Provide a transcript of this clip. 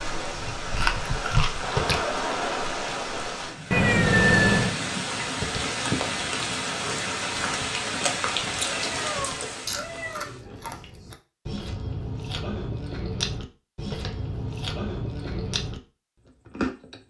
(no speech)